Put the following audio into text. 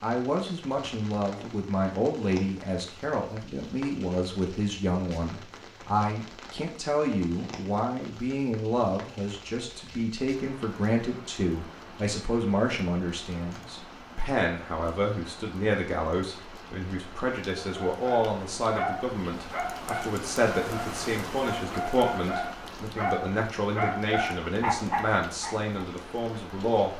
I was as much in love with my old lady as Carol evidently was with his young one. I can't tell you why being in love has just to be taken for granted too. I suppose Marsham understands. Penn, however, who stood near the gallows, and whose prejudices were all on the side of the government, afterwards said that he could see in Cornish's deportment nothing but the natural indignation of an innocent man slain under the forms of the law,